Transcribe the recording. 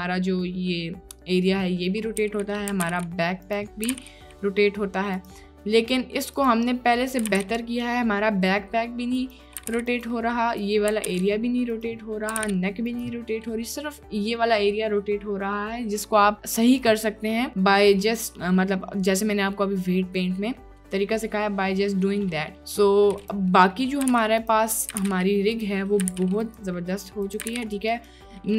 हमारा जो ये एरिया है ये भी रोटेट होता है, हमारा बैकपैक भी रोटेट होता है। लेकिन इसको हमने पहले से बेहतर किया है, हमारा बैकपैक भी नहीं रोटेट हो रहा, ये वाला एरिया भी नहीं रोटेट हो रहा, नेक भी नहीं रोटेट हो रही, सिर्फ ये वाला एरिया रोटेट हो रहा है, जिसको आप सही कर सकते हैं बाय जस्ट मतलब जैसे मैंने आपको अभी वेट पेंट में तरीका सिखाया, बाय जस्ट डूइंग दैट। सो बाकी जो हमारे पास हमारी रिग है वो बहुत ज़बरदस्त हो चुकी है, ठीक है।